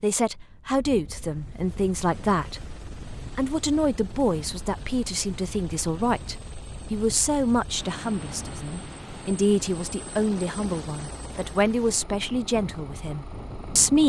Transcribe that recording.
They said how do to them and things like that. And what annoyed the boys was that Peter seemed to think this all right. He was so much the humblest of them. Indeed, he was the only humble one, that Wendy was specially gentle with him. Smee